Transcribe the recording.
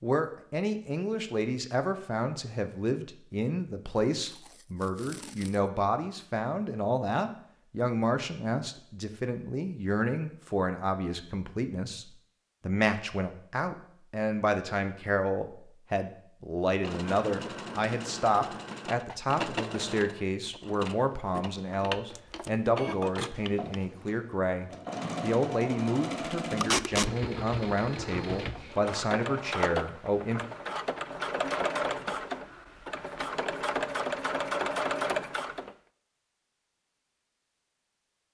Were any English ladies ever found to have lived in the place murdered? You know, bodies found and all that? Young Martian asked diffidently, yearning for an obvious completeness. The match went out, and by the time Carol had lighted another, I had stopped at the top of the staircase where more palms and aloes and double doors painted in a clear gray. The old lady moved her fingers gently on the round table by the side of her chair.